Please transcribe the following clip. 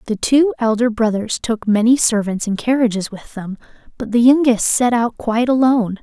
The 2 elder brothers took many servants and carriages with them, but the youngest set out quite alone.